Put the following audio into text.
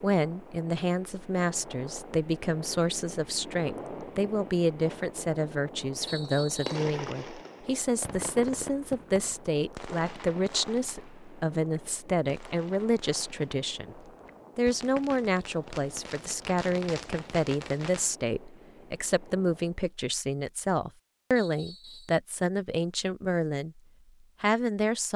When, in the hands of masters, they become sources of strength, they will be a different set of virtues from those of New England. He says the citizens of this state lack the richness of an aesthetic and religious tradition. There is no more natural place for the scattering of confetti than this state, except the moving picture scene itself. Merlin, that son of ancient Merlin, have in their